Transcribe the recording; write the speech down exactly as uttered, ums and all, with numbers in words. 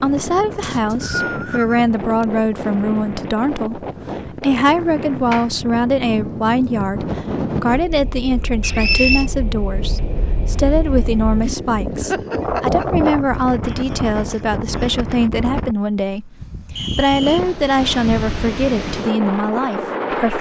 On the side of the house, where ran the broad road from Rouen to Darnetal, a high rugged wall surrounded a wide yard, guarded at the entrance by two massive doors, studded with enormous spikes. I don't remember all of the details about the special thing that happened one day, but I know that I shall never forget it to the end of my life. Our